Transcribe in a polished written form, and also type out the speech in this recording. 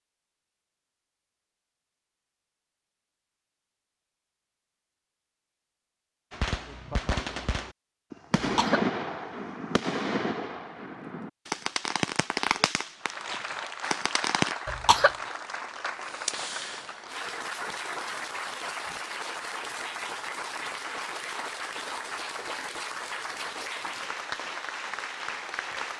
(no speech)